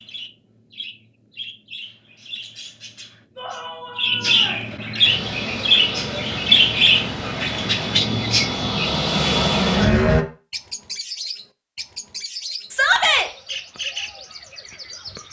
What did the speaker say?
Stop it!